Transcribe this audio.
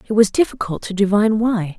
It was difficult to divine why.